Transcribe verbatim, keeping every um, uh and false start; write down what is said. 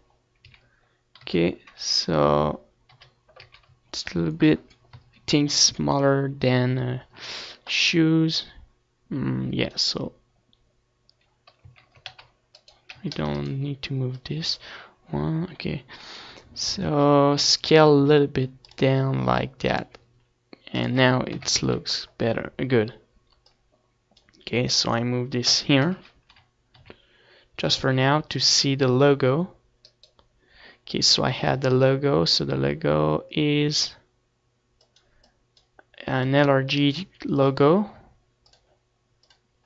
Okay, so it's a little bit, I think, smaller than uh, shoes. Mm, yeah, so I don't need to move this one. Okay, so scale a little bit down like that, and now it looks better, good. Okay, so I move this here just for now to see the logo. Okay, so I had the logo, so the logo is an L R G logo.